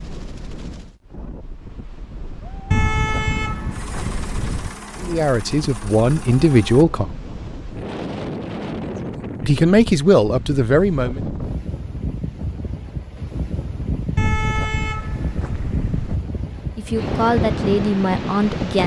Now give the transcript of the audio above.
Peculiarities of one individual cop. He can make his will up to the very moment. If you call that lady my aunt again,